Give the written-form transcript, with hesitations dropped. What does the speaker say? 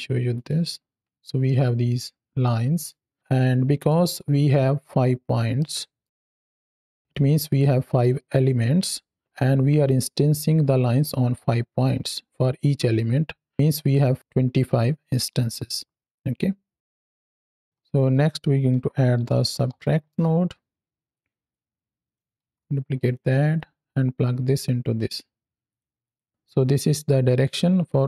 show you this. So we have these lines, and because we have 5 points, it means we have 5 elements, and we are instancing the lines on 5 points for each element. It means we have 25 instances. Okay. So next we're going to add the subtract node, duplicate that and plug this into this. So this is the direction for